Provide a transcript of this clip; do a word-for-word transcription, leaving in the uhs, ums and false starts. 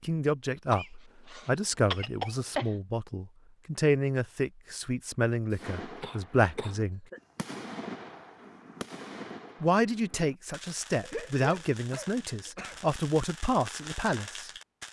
Picking the object up, I discovered it was a small bottle containing a thick, sweet-smelling liquor as black as ink. Why did you take such a step without giving us notice, after what had passed at the palace?